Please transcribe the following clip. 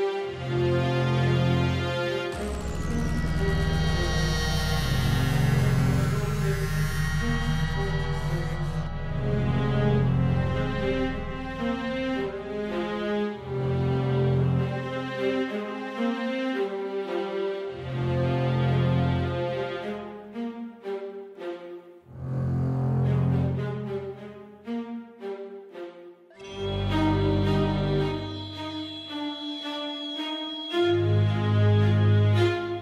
(no speech)